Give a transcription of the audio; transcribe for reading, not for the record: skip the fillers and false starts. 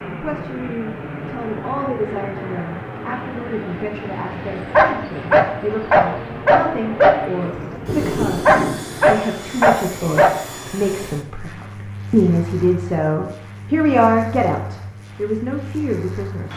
Question you tell them all they desire to know. Afterward, if you venture to ask them anything, they reply, nothing, or because they have too much authority. Makes them proud. As he did so, here we are, get out. There was no fear of the prisoners.